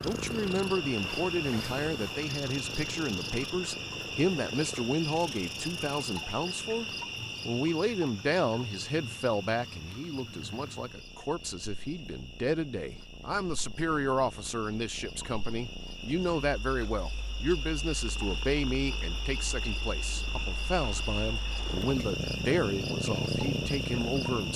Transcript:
Don't you remember the imported entire that they had his picture in the papers? Him that Mr. Windhall gave 2,000 pounds for? When we laid him down, his head fell back and he looked as much like a corpse as if he'd been dead a day. I'm the superior officer in this ship's company. You know that very well. Your business is to obey me and take second place. A couple fouls by him, and when the dairy was off, he'd take him over and